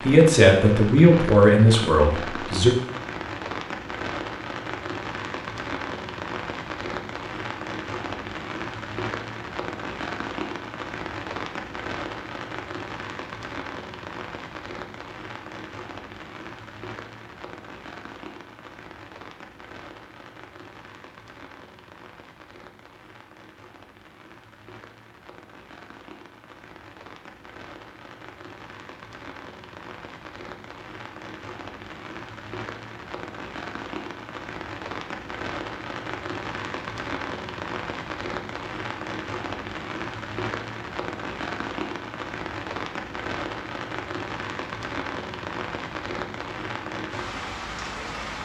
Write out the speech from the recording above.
He had said that the real poor in this world deserve